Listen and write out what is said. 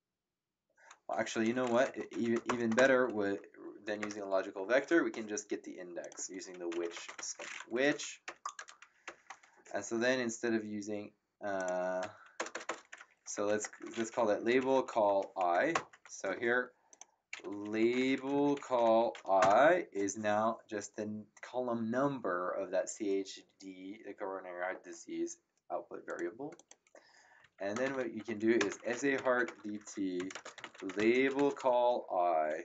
Well, actually, you know what? Even better than using a logical vector, we can just get the index using the which string. Which, and so then instead of using, so let's call that label call I. So here, label call I is now just the column number of that CHD, the coronary heart disease output variable. And then what you can do is sa heart dt label call I